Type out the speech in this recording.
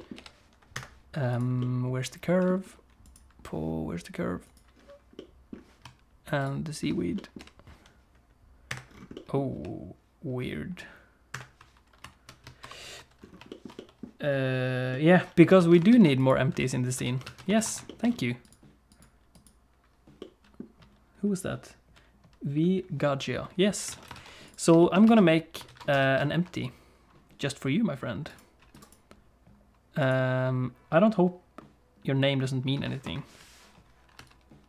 Where's the curve? Paul, where's the curve? And the seaweed. Oh, weird. Yeah, because we do need more empties in the scene. Yes, thank you. Who was that? V. Gaggia. Yes. So I'm gonna make an empty just for you, my friend. I don't hope your name doesn't mean anything.